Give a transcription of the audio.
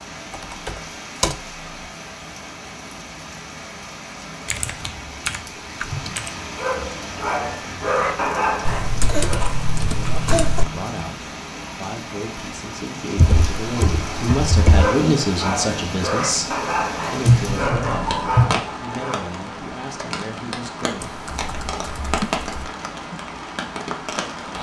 You must have had witnesses in such a business. You asked him where he was going.